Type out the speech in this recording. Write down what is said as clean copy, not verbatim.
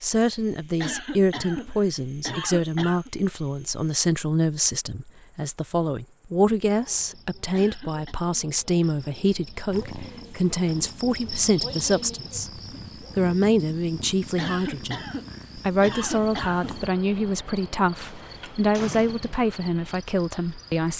Certain of these irritant poisons exert a marked influence on the central nervous system, as the following. Water gas, obtained by passing steam over heated coke, contains 40% of the substance, the remainder being chiefly hydrogen. I rode the sorrel hard, but I knew he was pretty tough, and I was able to pay for him if I killed him, I